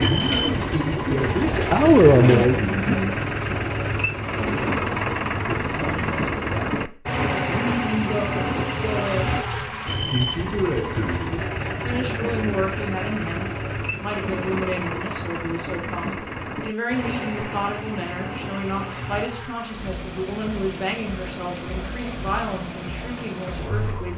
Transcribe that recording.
It's our award. City director. Finished filling work he had in hand. Might have been illuminating the missile if he was so prompt. In a very neat and methodical manner, showing not the slightest consciousness of the woman who was banging herself with increased violence and shrieking most terrifically